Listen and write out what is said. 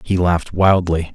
He laughed wildly.